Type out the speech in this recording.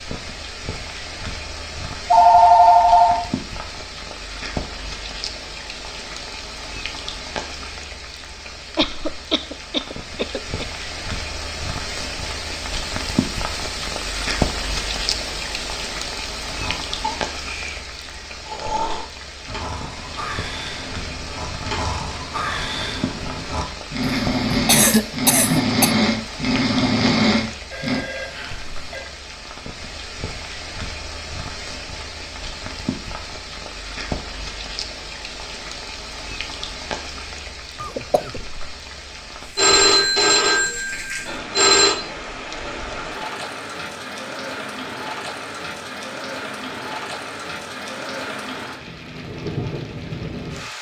(no speech)